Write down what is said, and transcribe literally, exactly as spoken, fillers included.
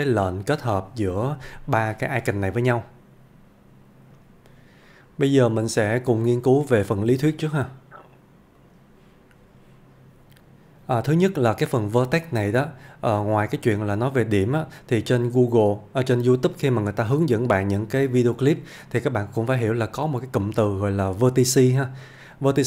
lệnh kết hợp giữa ba cái icon này với nhau. Bây giờ mình sẽ cùng nghiên cứu về phần lý thuyết trước ha. À, thứ nhất là cái phần vertex này đó, à, ngoài cái chuyện là nói về điểm á, thì trên Google, ở trên YouTube khi mà người ta hướng dẫn bạn những cái video clip thì các bạn cũng phải hiểu là có một cái cụm từ gọi là vertices ha. Vertices